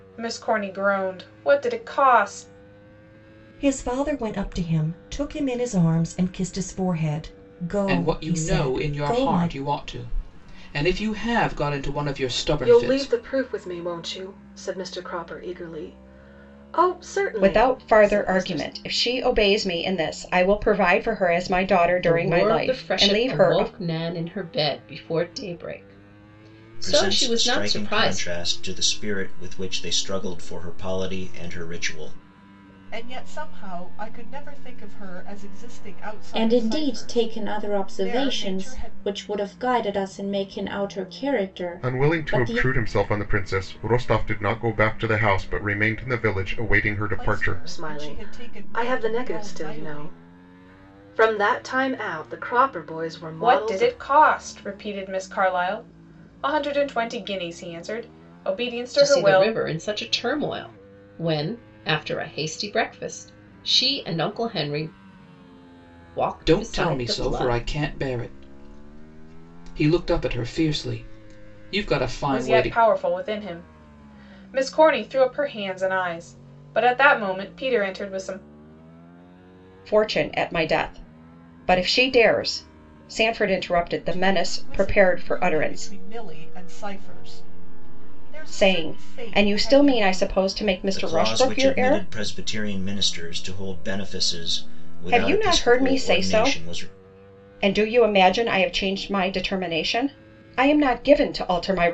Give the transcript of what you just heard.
Miss Corny groaned. "What did it cost?" His father went up to him, took him in his arms, and kissed his forehead. "Go," and what you know in your heart you ought to. And if you have got into one of your stubborn fits... You'll leave the proof with me, won't you? Said Mr. Cropper eagerly. "Oh, certainly." "Without farther argument. If she obeys me in this, I will provide for her as my daughter during my life, and leave her..." awoke Nan in her bed before daybreak. So she was not surprised. Contrast to the spirit with which they struggled for her polity and her ritual. And yet somehow I could never think of her as existing outside. And indeed, taken other observations, which would have guided us in making out her character. Unwilling to obtrude himself on the princess, Rostov did not go back to the house, but remained in the village, awaiting her departure. Smiling. "I have the negative still, you know." From that time out, the Cropper boys were models. "What did it cost?" repeated Miss Carlyle. 120 guineas, he answered. Obedience to her will. To see the river in such a turmoil, when, after a hasty breakfast, she and Uncle Henry walked beside the flood. "Don't tell me so, for I can't bear it." He looked up at her fiercely. "You've got a fine way to..." Was yet powerful within him. Miss Corny threw up her hands and eyes. But at that moment Peter entered with some fortune at my death. "But if she dares..." Sandford interrupted the menace prepared for utterance, saying, "And you still mean, I suppose, to make Mr. Rushbrook your heir?" The clause which admitted Presbyterian ministers to hold benefices without Have you not heard me say so? And do you imagine I have changed my determination? I am not given to alter my